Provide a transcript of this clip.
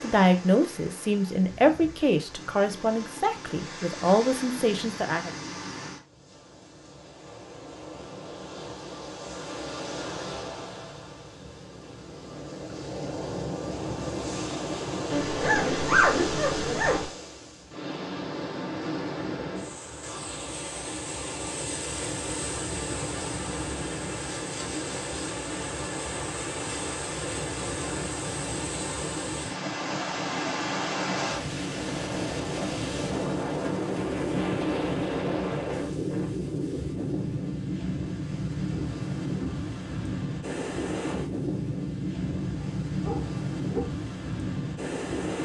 The diagnosis seems in every case to correspond exactly with all the sensations that I had.